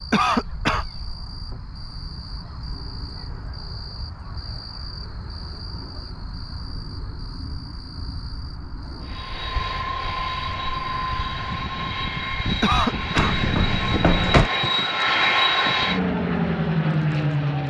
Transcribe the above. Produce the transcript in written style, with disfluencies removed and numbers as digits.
(no speech)